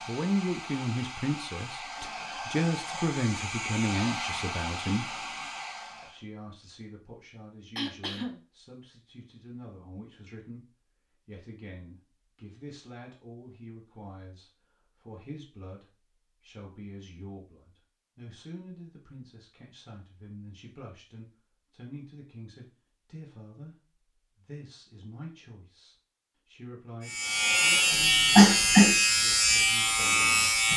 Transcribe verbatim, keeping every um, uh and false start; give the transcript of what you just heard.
But when he looked in on his princess, just to prevent her becoming anxious about him, she asked to see the potsherd as usual and substituted another on which was written, "Yet again, give this lad all he requires, for his blood shall be as your blood." No sooner did the princess catch sight of him than she blushed and, turning to the king, said, "Dear father, this is my choice." She replied,